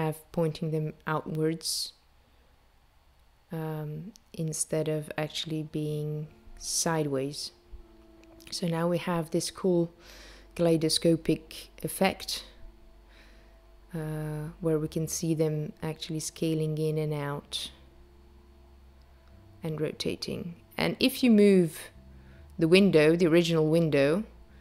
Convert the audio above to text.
pointing them outwards instead of actually being sideways. So now we have this cool kaleidoscopic effect where we can see them actually scaling in and out and rotating. And if you move the window, the original window,